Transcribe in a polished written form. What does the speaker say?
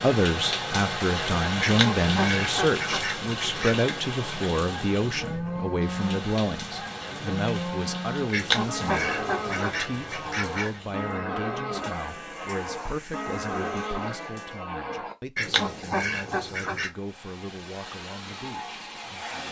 Others, after a time, joined them in their search, which spread out to the floor of the ocean, away from the dwellings. The mouth was utterly fascinating, and the teeth, revealed by her engaging smile, were as perfect as it would be possible to imagine. Late this afternoon, I decided to go for a little walk along the beach.